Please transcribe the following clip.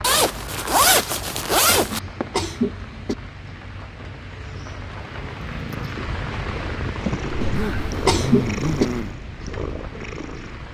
(no speech)